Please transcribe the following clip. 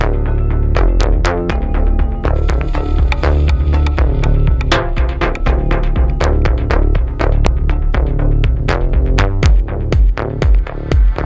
(no speech)